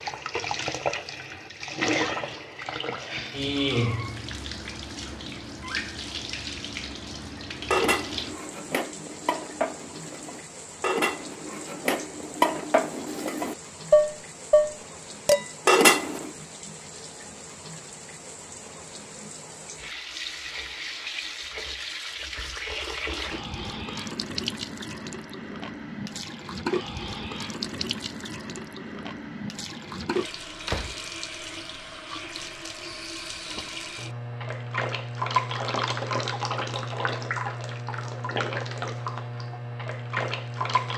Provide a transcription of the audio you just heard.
(no speech)